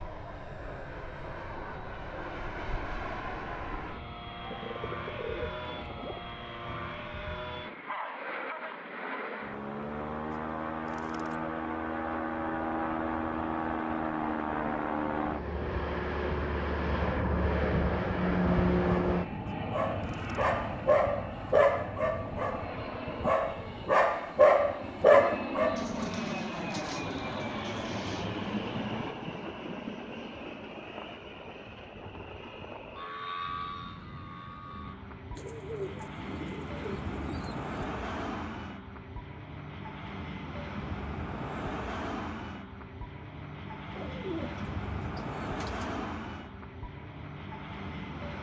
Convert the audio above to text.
(no speech)